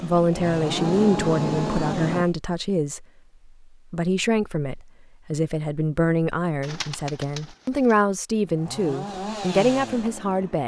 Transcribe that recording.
Voluntarily she leaned toward him and put out her hand to touch his, but he shrank from it, as if it had been burning iron, and said again. Something roused Stephen, too, and getting up from his hard bed,